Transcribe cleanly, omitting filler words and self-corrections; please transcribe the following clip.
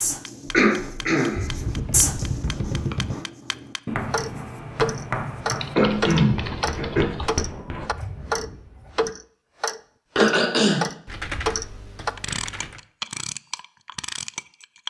(no speech)